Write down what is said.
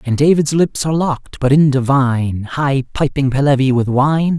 And David's lips are locked, but in divine, high-piping Pahlavi with wine,